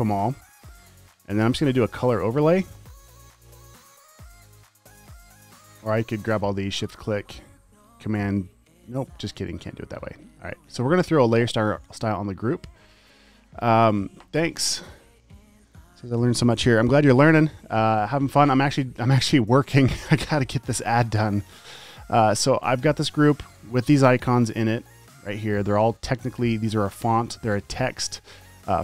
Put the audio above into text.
them all. And then I'm just going to do a color overlay. Or I could grab all these, shift click, command. Nope, just kidding. Can't do it that way. All right. So we're going to throw a layer style on the group. Thanks. Says I learned so much here. I'm glad you're learning, having fun. I'm actually working. I got to get this ad done. So I've got this group with these icons in it right here. They're all technically, these are a font. They're a text